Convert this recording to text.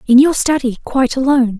in your study quite alone.